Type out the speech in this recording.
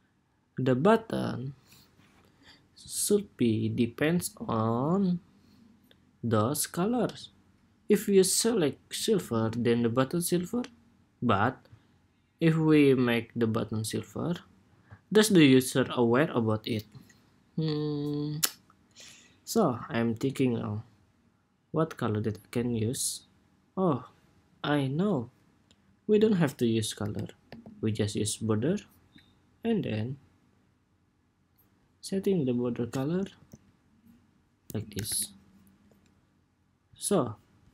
The button should be depends on those colors. If we select silver, then the button silver. But if we make the button silver, does the user aware about it? So I'm thinking of what color that I can use. Oh, I know. We don't have to use color. We just use border and then setting the border color like this. So